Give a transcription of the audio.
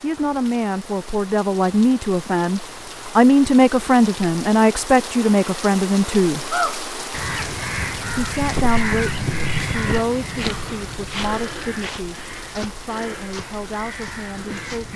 He is not a man for a poor devil like me to offend. I mean to make a friend of him, and I expect you to make a friend of him too. He sat down gratefully. She rose to her feet with modest dignity and silently held out her hand and shook